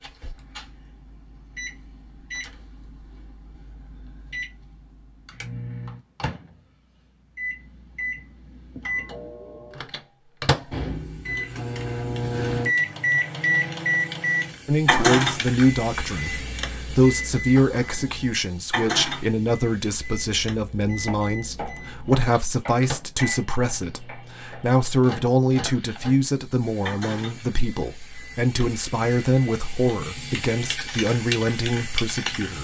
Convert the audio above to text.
Turning towards the new doctrine, those severe executions which, in another disposition of men's minds, would have sufficed to suppress it, now served only to diffuse it the more among the people, and to inspire them with horror against the unrelenting persecutor.